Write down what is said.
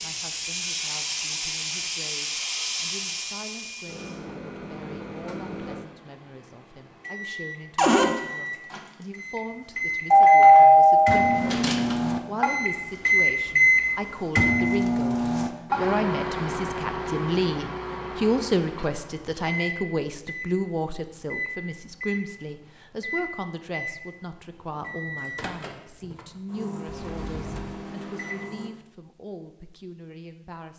My husband is now sleeping in his grave, and in the silent grave I will bury all unpleasant memories of him. I was shown into his sitting room, and informed that Mrs. Lincoln was at breakfast. While in this situation, I called at the Ringgold, where I met Mrs. Captain Lee. He also requested that I make a waist of blue watered silk for Mrs. Grimsley, as work on the dress would not require all my time. I received numerous orders, and was relieved from all pecuniary embarrassment.